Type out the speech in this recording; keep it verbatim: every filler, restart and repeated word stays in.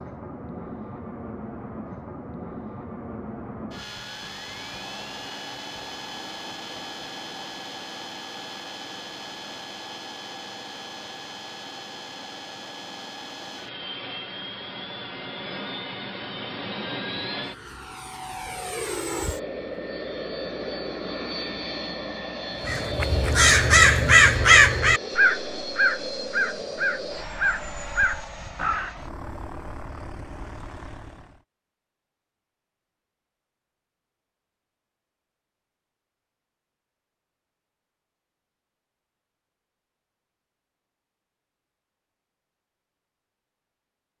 (no speech)